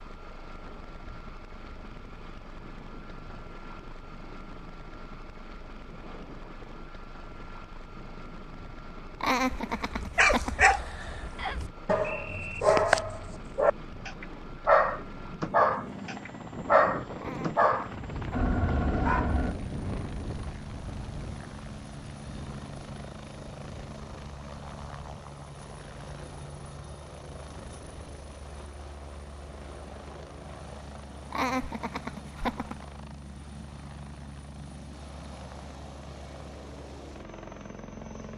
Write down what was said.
(no speech)